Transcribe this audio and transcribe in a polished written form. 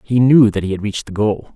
He knew that he had reached the goal.